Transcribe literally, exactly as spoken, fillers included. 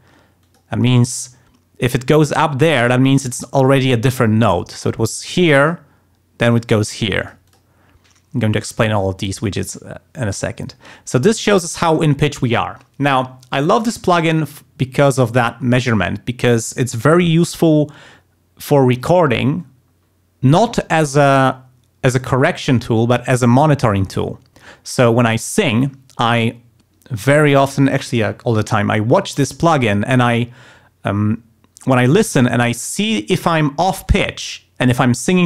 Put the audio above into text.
That means if it goes up there, that means it's already a different node. So it was here, then it goes here. I'm going to explain all of these widgets in a second. So this shows us how in pitch we are. Now, I love this plugin because of that measurement, because it's very useful for recording, not as a, as a correction tool, but as a monitoring tool. So when I sing, I very often, actually uh, all the time, I watch this plugin and I, um, when I listen and I see if I'm off pitch and if I'm singing